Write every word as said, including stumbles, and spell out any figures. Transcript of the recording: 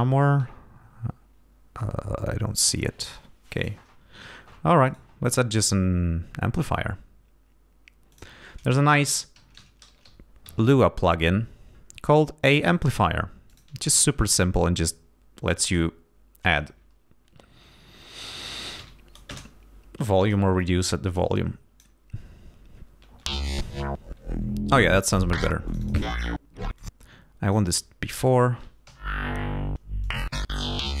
somewhere. Uh, I don't see it. Okay. All right. Let's add just an amplifier. There's a nice Lua plugin called A Amplifier. Just super simple and just lets you add volume or reduce at the volume. Oh yeah, that sounds much better. I want this before.